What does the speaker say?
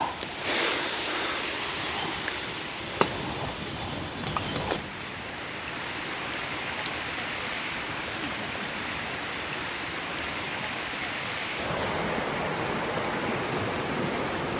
(no speech)